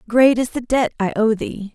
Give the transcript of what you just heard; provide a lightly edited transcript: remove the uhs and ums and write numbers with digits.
Great is the debt I owe thee.